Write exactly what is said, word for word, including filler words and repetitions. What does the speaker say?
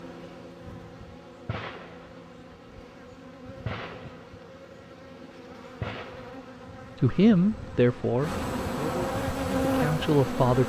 To him, therefore, the counsel of Father